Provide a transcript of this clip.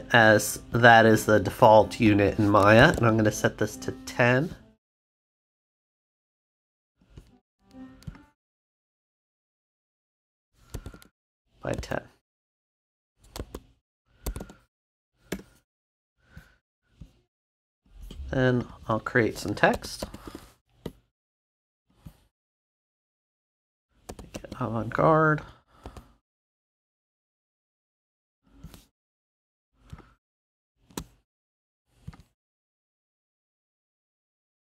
as that is the default unit in Maya, and I'm going to set this to 10. By 10. Then I'll create some text. Make it avant-garde.